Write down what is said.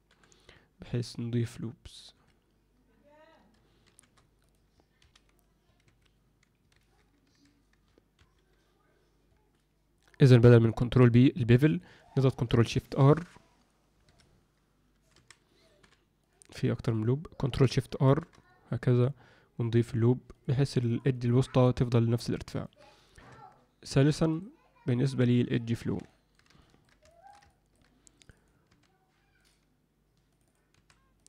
بحيث نضيف لوبس. اذا بدل من كنترول بي البيفل نضغط كنترول شيفت ار، في اكتر من لوب، كنترول شيفت ار هكذا، ونضيف اللوب بحيث الإدج الوسطى تفضل نفس الارتفاع. ثالثا بالنسبة لي الإدج فلو،